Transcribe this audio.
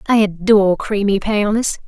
I adore creamy paleness.